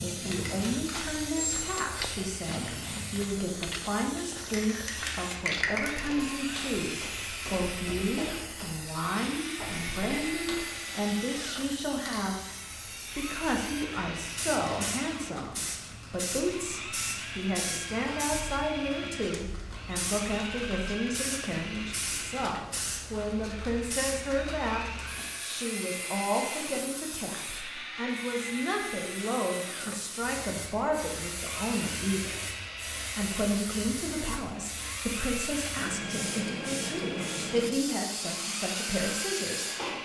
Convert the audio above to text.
If you only turn this tap, she said, you will get the finest drink of whatever kind you choose, both new and wine and brandy, and this you shall have because you are so handsome. But Boots, he had to stand outside here too and look after the things in the carriage. So, when the princess heard that, she was all forgetting the tap, and was nothing loath to strike a bargain with the owner either. And when he came to the palace, the princess asked him if he had such a pair of scissors.